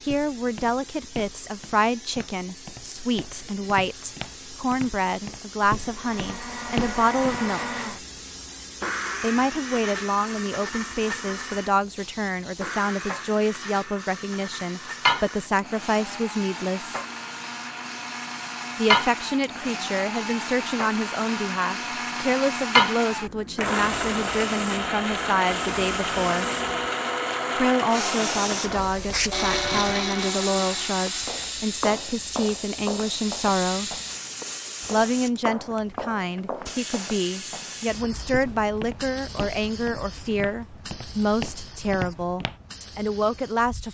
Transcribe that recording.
Here were delicate bits of fried chicken, sweet and white, cornbread, a glass of honey, and a bottle of milk. They might have waited long in the open spaces for the dog's return or the sound of his joyous yelp of recognition, but the sacrifice was needless. The affectionate creature had been searching on his own behalf, careless of the blows with which his master had driven him from his side the day before. Crow also thought of the dog as he sat cowering under the laurel shrubs, and set his teeth in anguish and sorrow. Loving and gentle and kind he could be, yet when stirred by liquor or anger or fear, most terrible, and awoke at last to